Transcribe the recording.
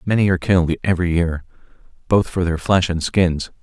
Many are killed every year, both for their flesh and skins.